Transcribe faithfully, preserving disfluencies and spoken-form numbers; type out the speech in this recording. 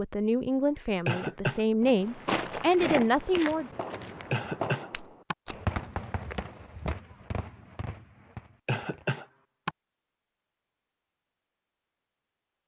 with the New England family with the same name ended in nothing more